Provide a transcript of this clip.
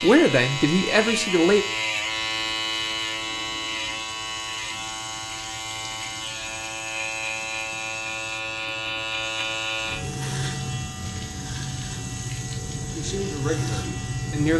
Where, then, did he ever see the label? He seems irregular.